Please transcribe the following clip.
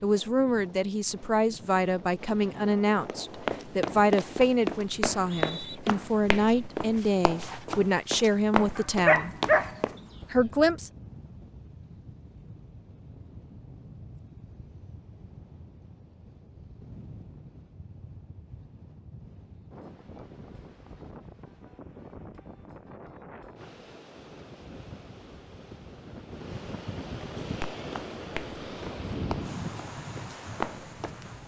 It was rumored that he surprised Vida by coming unannounced, that Vida fainted when she saw him, and for a night and day would not share him with the town. Her glimpse